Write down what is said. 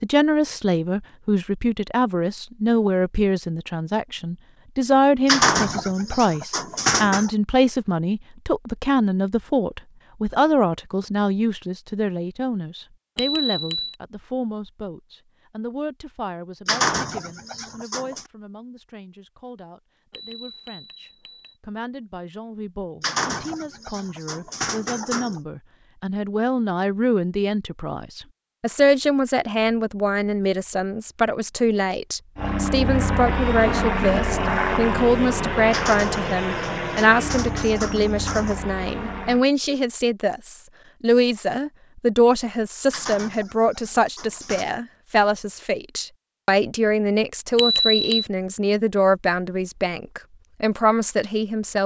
The generous slaver, whose reputed avarice nowhere appears in the transaction, desired him to take his own price, and, in place of money, took the cannon of the fort, with other articles now useless to their late owners. They were levelled at the foremost boats, and the word to fire was about to be given when a voice from among the strangers called out that they were French, commanded by Jean Ribault. Fatima's conjurer was of the number, and had well nigh ruined the enterprise. A surgeon was at hand with wine and medicines, but it was too late. Stephen spoke with Rachel first, then called Mr. Gradgrind to him, and asked him to clear the blemish from his name. And when she had said this, Louisa, the daughter his system had brought to such despair, fell at his feet, wait during the next 2 or 3 evenings near the door of Bounderby's bank, and promised that he himself